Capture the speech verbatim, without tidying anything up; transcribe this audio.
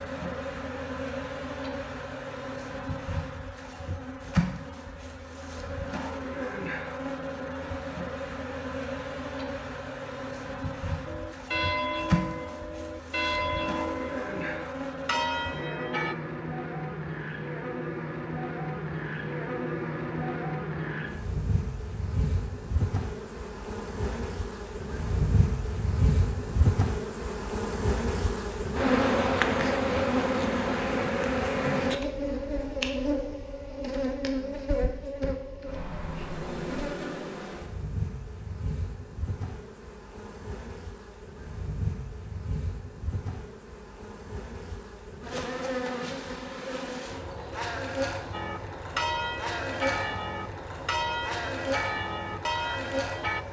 (no speech)